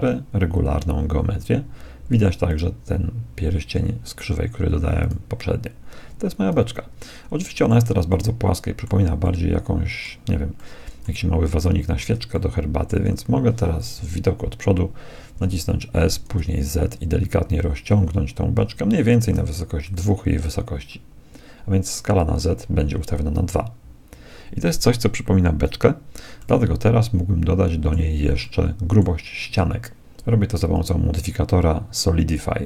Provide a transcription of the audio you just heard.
regularną geometrię. Widać także ten pierścień z krzywej, który dodałem poprzednio. To jest moja beczka. Oczywiście ona jest teraz bardzo płaska i przypomina bardziej jakąś, nie wiem, jakiś mały wazonik na świeczkę do herbaty, więc mogę teraz w widoku od przodu nacisnąć S, później Z i delikatnie rozciągnąć tą beczkę mniej więcej na wysokość 2 jej wysokości. A więc skala na Z będzie ustawiona na 2. I to jest coś, co przypomina beczkę, dlatego teraz mógłbym dodać do niej jeszcze grubość ścianek. Robię to za pomocą modyfikatora Solidify.